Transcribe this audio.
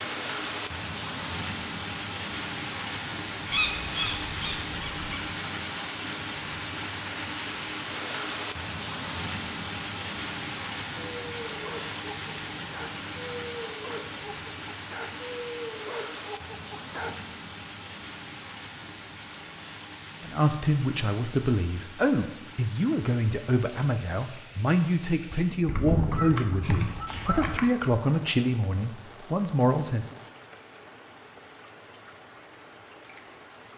Asked him which I was to believe. "Oh, if you are going to Ober Ammergau, mind you take plenty of warm clothing with you. What at 3 o'clock on a chilly morning? One's moral sense."